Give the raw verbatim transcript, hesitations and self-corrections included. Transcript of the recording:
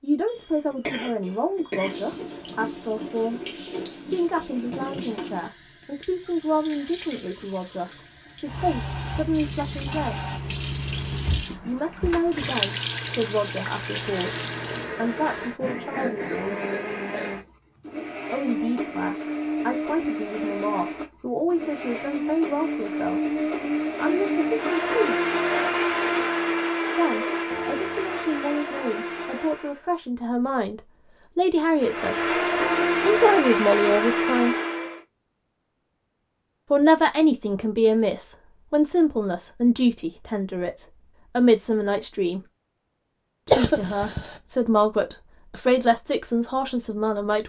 You don't suppose I would do her any wrong, Roger?" asked Osborne, sitting up in his lounging chair, and speaking rather indifferently to Roger, his face suddenly flushing red. "You must be married again," said Roger after a pause, "and that before a child is born." "Oh, indeed, Claire, I quite agree with mamma, who always says you have done very well for yourself. And Mister Dixon too." Then, as if the mention of Molly's name had brought her afresh into her mind, Lady Harriet said, "And where is Molly all this time?" For never anything can be amiss when simpleness and duty tender it. A Midsummer Night's Dream. "Speak to her," said Margaret, afraid lest Dixon's harshness of manner might